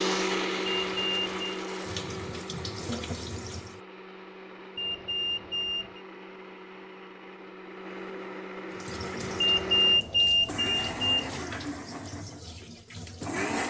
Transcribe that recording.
(no speech)